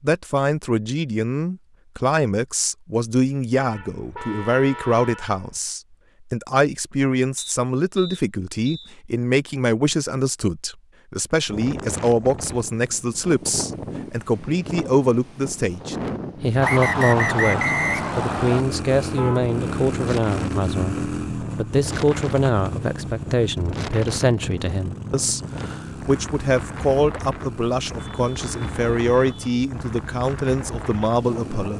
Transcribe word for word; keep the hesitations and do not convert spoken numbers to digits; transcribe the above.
That fine tragedian climax was doing Iago to a very crowded house, and I experienced some little difficulty in making my wishes understood, especially as our box was next to Slips and completely overlooked the stage. He had not long to wait, for the Queen scarcely remained a quarter of an hour at Mazarin, but this quarter of an hour of expectation appeared a century to him. This, which would have called up a blush of conscious inferiority into the countenance of the marble Apollo.